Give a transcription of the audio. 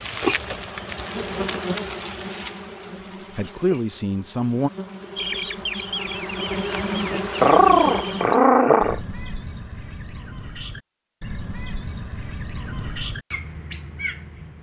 had clearly seen some warning.